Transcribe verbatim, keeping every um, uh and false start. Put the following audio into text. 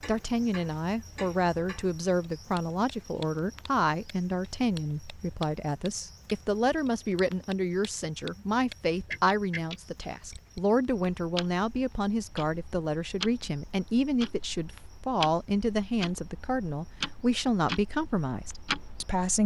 D'Artagnan and I, or rather, to observe the chronological order, I and D'Artagnan, replied Athos. If the letter must be written under your censure, my faith, I renounce the task. Lord de Winter will now be upon his guard if the letter should reach him, and even if it should fall into the hands of the cardinal, we shall not be compromised. Passing